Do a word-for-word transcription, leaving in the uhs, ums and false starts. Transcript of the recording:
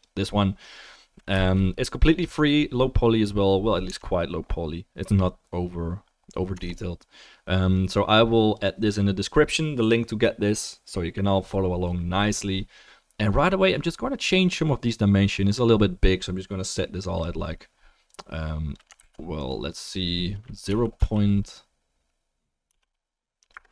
this one. Um, it's completely free, low poly as well. Well, at least quite low poly. It's not over over detailed. Um, so I will add this in the description, the link to get this, so you can all follow along nicely. And right away, I'm just going to change some of these dimensions. It's a little bit big, so I'm just going to set this all at like, um, well, let's see, zero point